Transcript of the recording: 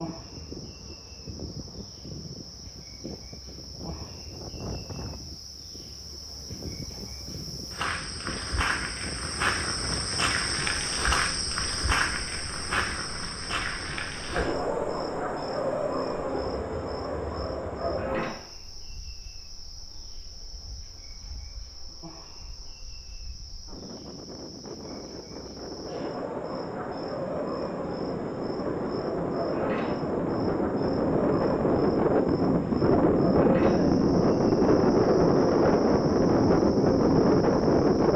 (no speech)